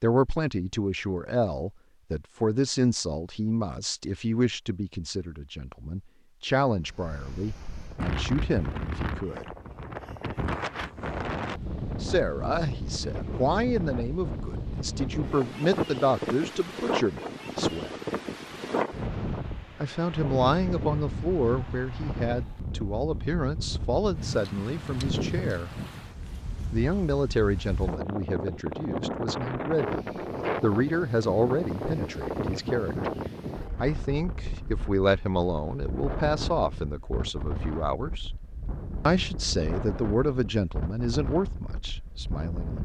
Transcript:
There were plenty to assure L that for this insult he must, if he wished to be considered a gentleman, challenge Brierly and shoot him if he could. "Sarah," he said, "why in the name of goodness did you permit the doctors to butcher me this way?" "I found him lying upon the floor where he had, to all appearance, fallen suddenly from his chair." The young military gentleman we have introduced was named Reddy. The reader has already penetrated his character. I think, if we let him alone, it will pass off in the course of a few hours. "I should say that the word of a gentleman isn't worth much," smilingly